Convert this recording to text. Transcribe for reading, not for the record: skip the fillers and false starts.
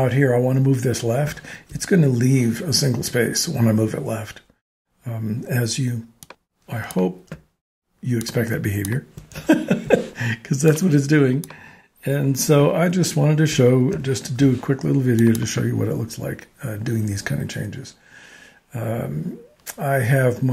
Out here, I want to move this left. It's going to leave a single space when I move it left. I hope you expect that behavior, because that's what it's doing. And so I just wanted to do a quick little video to show you what it looks like doing these kind of changes. I have